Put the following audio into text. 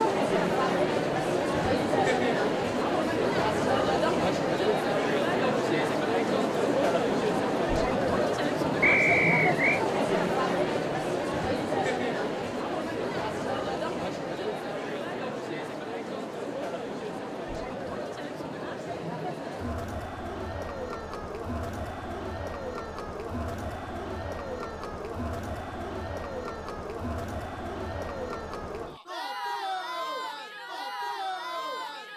(no speech)